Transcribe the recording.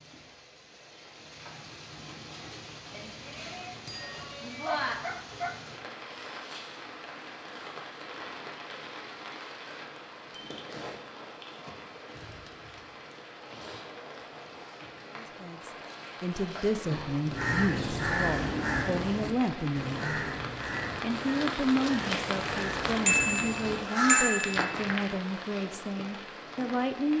이브아. Into this opening reached Raw, holding a lamp in the air. And he would bemoan himself to his friends when he laid one baby after another in the grave, saying, "The lightning